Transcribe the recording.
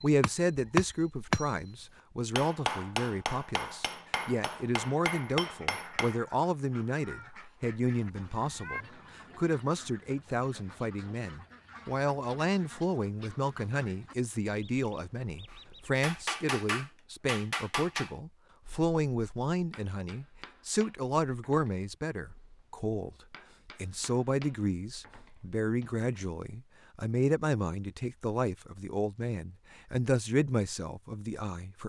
We have said that this group of tribes was relatively very populous, yet it is more than doubtful whether all of them united, had union been possible, could have mustered 8,000 fighting men. While a land flowing with milk and honey is the ideal of many, France, Italy, Spain, or Portugal, flowing with wine and honey, suit a lot of gourmets better, cold. And so by degrees, very gradually, I made up my mind to take the life of the old man, and thus rid myself of the eye for